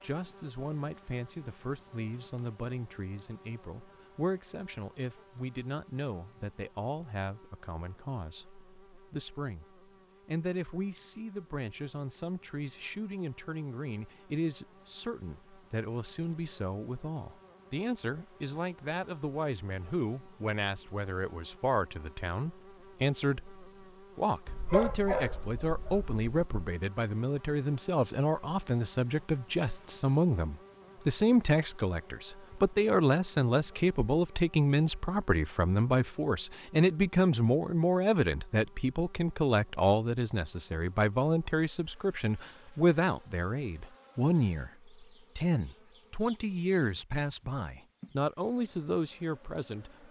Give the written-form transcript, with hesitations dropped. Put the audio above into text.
Just as one might fancy the first leaves on the budding trees in April were exceptional if we did not know that they all have a common cause, the spring, and that if we see the branches on some trees shooting and turning green, it is certain that it will soon be so with all. The answer is like that of the wise man who, when asked whether it was far to the town, answered, "Walk." Military exploits are openly reprobated by the military themselves and are often the subject of jests among them. The same tax collectors, but they are less and less capable of taking men's property from them by force, and it becomes more and more evident that people can collect all that is necessary by voluntary subscription without their aid. 1 year, 10, 20 years pass by. Not only to those here present,